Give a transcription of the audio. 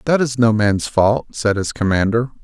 "That is no man's fault," said his commander.